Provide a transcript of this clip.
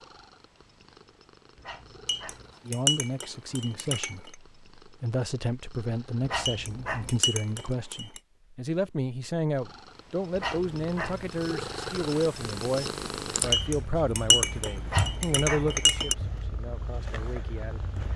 beyond the next succeeding session, and thus attempt to prevent the next session from considering the question. As he left me, he sang out, "Don't let those Nantucketers steal the whale from you, boy. I feel proud of my work today." Taking another look at the ships, which had now crossed our wake, he added,